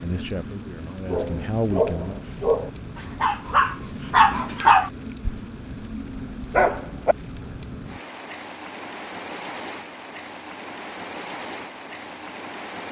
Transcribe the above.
In this chapter, we are not asking how we can love.